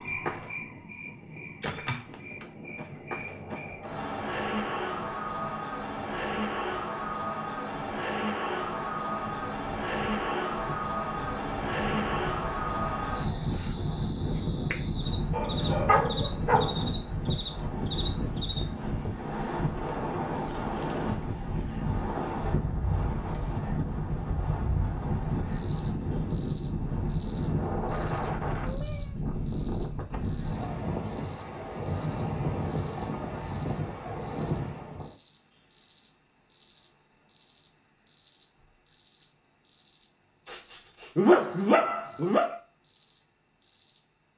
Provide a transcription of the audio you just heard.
(no speech)